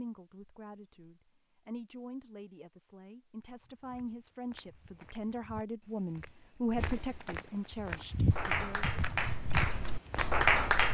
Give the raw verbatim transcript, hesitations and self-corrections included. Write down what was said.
mingled with gratitude, and he joined Lady Eversley in testifying his friendship for the tender-hearted woman who had protected and cherished the world.